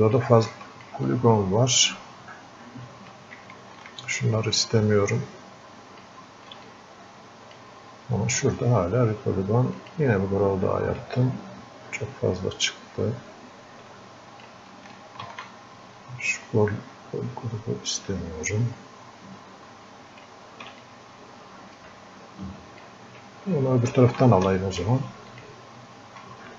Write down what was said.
Burada fazla poligon var. Şunları istemiyorum. Ama şurada hala bir poligon. Yine bir grow daha yaptım. Çok fazla çıktı. Şu grubu istemiyorum. Onu öbür taraftan alayım o zaman.